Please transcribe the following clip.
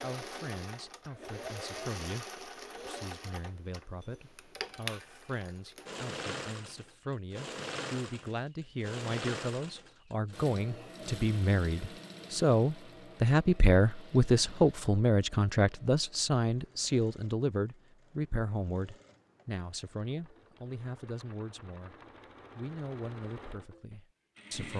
Our friends, Alfred and Sophronia, she's marrying the Veiled Prophet. Our friends, Alfred and Sophronia, you will be glad to hear, my dear fellows, are going to be married. So, the happy pair, with this hopeful marriage contract thus signed, sealed, and delivered, repair homeward. Now, Sophronia, only half a dozen words more. We know one another perfectly. Sophronia.